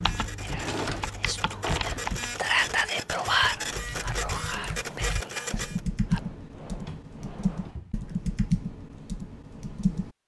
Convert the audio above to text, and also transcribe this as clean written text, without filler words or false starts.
Estúpida. Trata de probar arrojar perlas.